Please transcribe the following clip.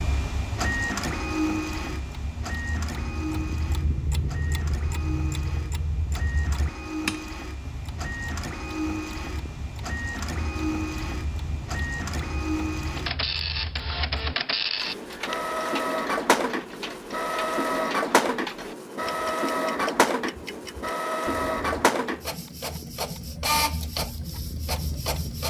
(no speech)